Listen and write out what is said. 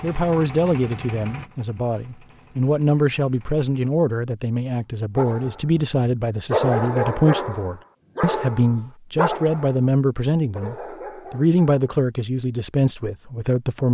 their power is delegated to them as a body, and what numbers shall be present in order that they may act as a board is to be decided by the society that appoints the board. These have been just read by the member presenting them. The reading by the clerk is usually dispensed with, without the formality